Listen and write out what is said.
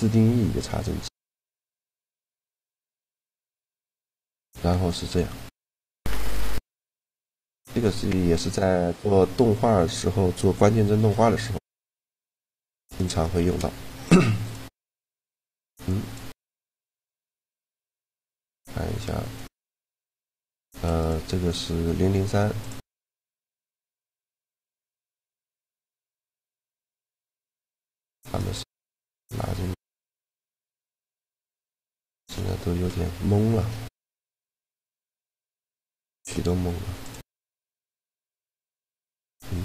自定义一个查证器，然后是这样。这个也是在做动画的时候，做关键帧动画的时候，经常会用到。看一下，这个是003。他们是拿着，现在都有点懵了，都懵了。